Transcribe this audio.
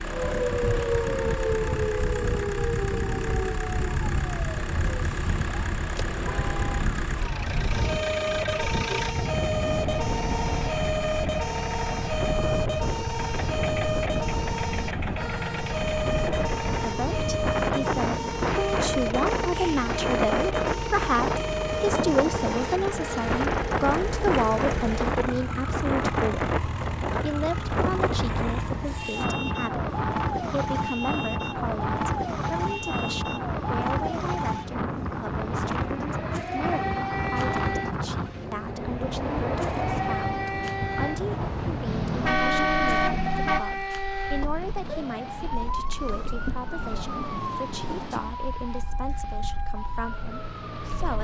Matter though, perhaps, his doing so was unnecessary. Going to the wall with Bundy would mean absolute ruin. He lived upon the cheekiness of his gait and habits. He had become Member of Parliament, permanent official, railway director, club instrument, merely by dint of cheek that on which the verdict was found. Bundy convened a special committee of the club, in order that he might submit to it a proposition which he thought it indispensable should come from him, so